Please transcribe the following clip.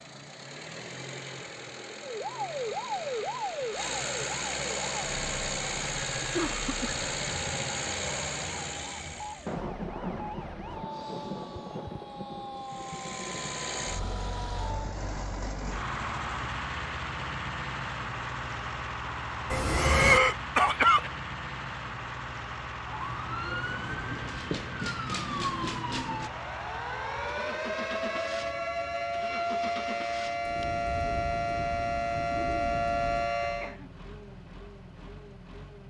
(no speech)